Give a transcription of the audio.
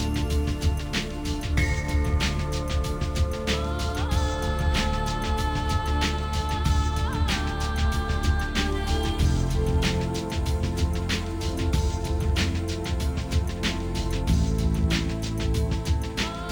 (no speech)